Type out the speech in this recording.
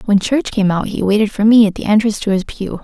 When church came out, he waited for me at the entrance to his pew.